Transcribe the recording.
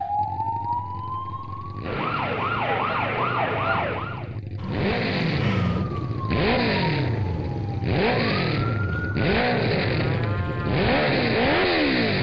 (no speech)